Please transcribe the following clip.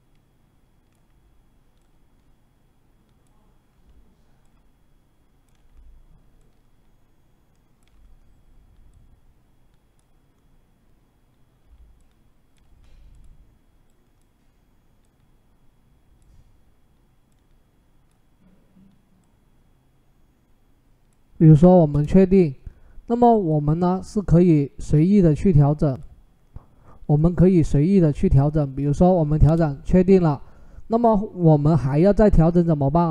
比如说我们确定，那么我们呢是可以随意的去调整，比如说我们调整确定了，那么我们还要再调整怎么办？